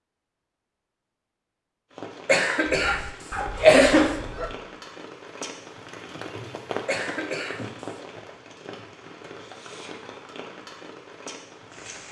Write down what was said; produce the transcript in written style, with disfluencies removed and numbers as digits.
(no speech)